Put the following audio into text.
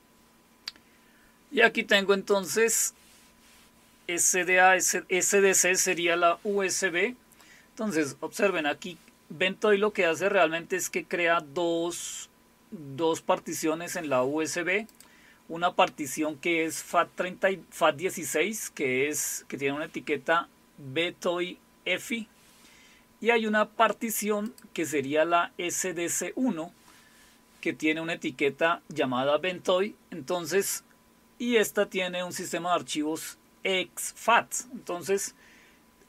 Y aquí tengo entonces SDA, SDC sería la USB. Entonces observen aquí, Ventoy lo que hace realmente es que crea dos particiones en la USB. Una partición que es FAT16, que tiene una etiqueta Ventoy EFI, y hay una partición que sería la SDC1 que tiene una etiqueta llamada Ventoy. Entonces, y esta tiene un sistema de archivos exFAT. Entonces